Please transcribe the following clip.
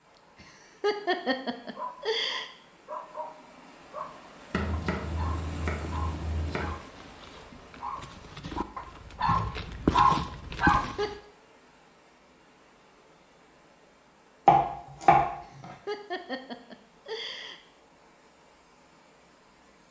(no speech)